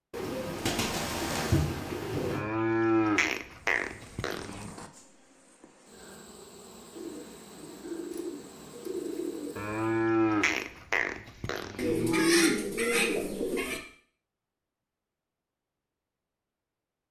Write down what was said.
(no speech)